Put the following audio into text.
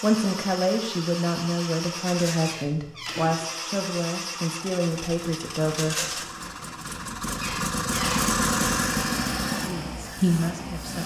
Once in Calais, she would not know where to find her husband, whilst Chauvelin concealing the papers at Dover. He must have some